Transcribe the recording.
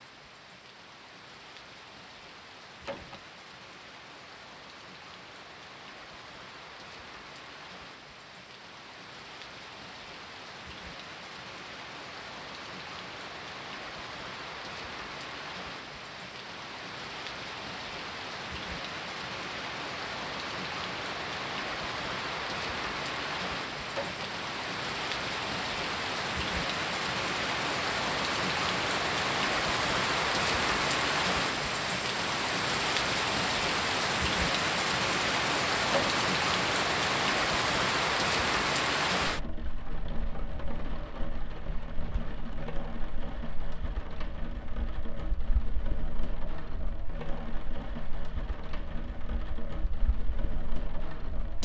(no speech)